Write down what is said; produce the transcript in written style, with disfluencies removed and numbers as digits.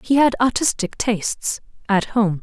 He had artistic tastes at home.